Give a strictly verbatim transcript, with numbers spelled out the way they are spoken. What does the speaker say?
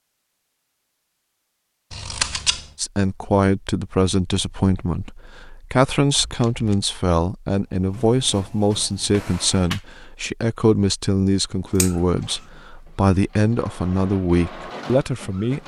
and quiet to the present disappointment. Catherine's countenance fell, and in a voice of most sincere concern, she echoed Miss Tilney's concluding words. By the end of another week, a letter from me